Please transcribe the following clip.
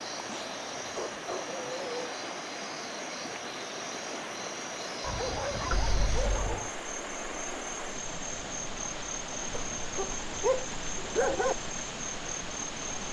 (no speech)